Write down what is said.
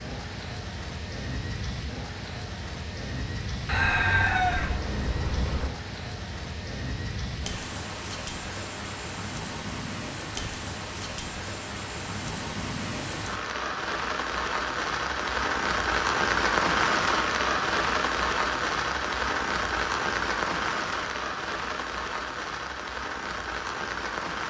(no speech)